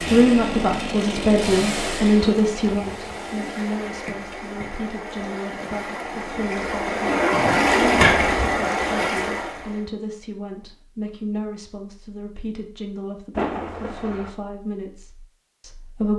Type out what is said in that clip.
Through like the back was his bedroom, and into this he went, making no response to the repeated general about the through and into this he went, making no response to the repeated jingle of the bell for fully 5 minutes.